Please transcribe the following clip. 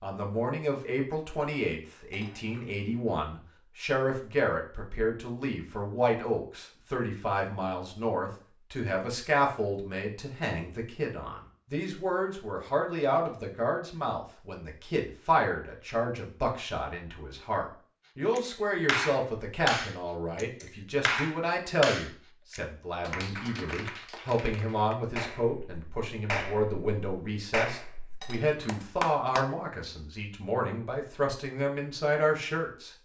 On the morning of April 28, 1881, Sheriff Garrett prepared to leave for White Oaks, 35 miles north, to have a scaffold made to hang the Kid on. These words were hardly out of the guard's mouth when the Kid fired a charge of buckshot into his heart. "You'll square yourself with the captain, all right, if you just do what I tell you," said Gladwin eagerly, helping him on with his coat and pushing him toward the window recess. We had to thaw our moccasins each morning by thrusting them inside our shirts.